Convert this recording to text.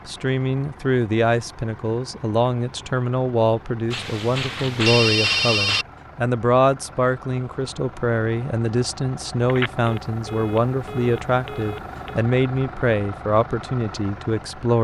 streaming through the ice pinnacles along its terminal wall produced a wonderful glory of color, and the broad, sparkling crystal prairie and the distant snowy fountains were wonderfully attractive and made me pray for opportunity to explore